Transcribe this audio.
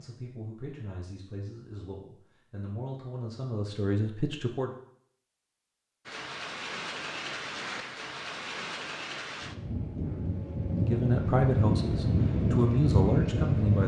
of people who patronize these places is low. And the moral tone of some of those stories is pitched toward given at private houses to amuse a large company by